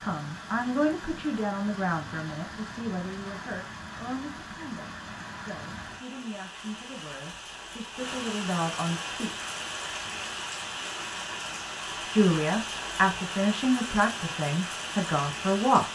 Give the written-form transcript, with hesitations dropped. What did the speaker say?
I'm going to put you down on the ground for a minute to see whether you were hurt or only pretending. So, repeating the action to the word, just put the little dog on speak. Julia, after finishing her practicing, had gone for a walk.